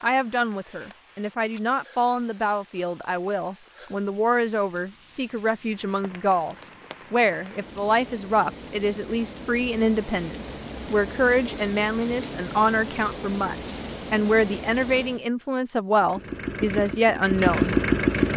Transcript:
I have done with her, and if I do not fall on the battlefield, I will, when the war is over, seek a refuge among the Gauls, where, if the life is rough, it is at least free and independent, where courage and manliness and honor count for much, and where the enervating influence of wealth is as yet unknown.